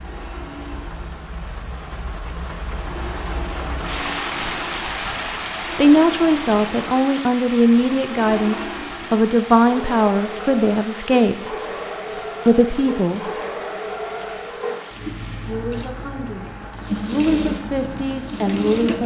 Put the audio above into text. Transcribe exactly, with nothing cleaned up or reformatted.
They naturally felt that only under the immediate guidance of a divine power could they have escaped. For the people, rulers of hundreds, rulers of fifties, and rulers of